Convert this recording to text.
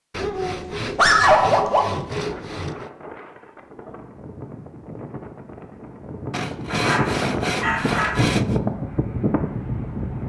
(no speech)